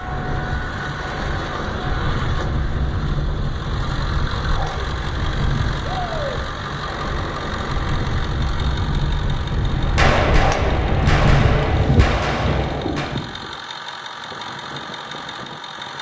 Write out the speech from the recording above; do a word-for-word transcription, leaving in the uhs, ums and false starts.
(no speech)